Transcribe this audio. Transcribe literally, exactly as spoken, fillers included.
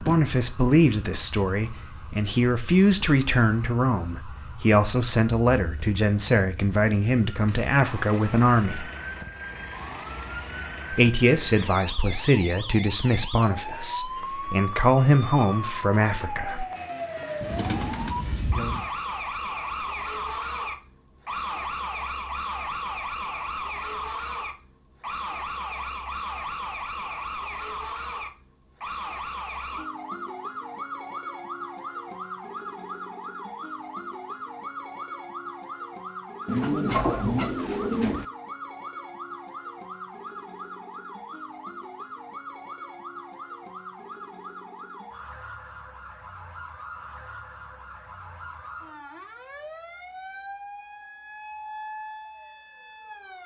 Boniface believed this story, and he refused to return to Rome. He also sent a letter to Genseric inviting him to come to Africa with an army. Aetius advised Placidia to dismiss Boniface and call him home from Africa.